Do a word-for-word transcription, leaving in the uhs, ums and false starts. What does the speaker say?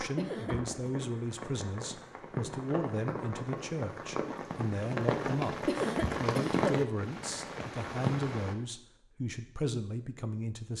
against those released prisoners was to order them into the church and there lock them up, and await deliverance at the hands of those who should presently be coming into the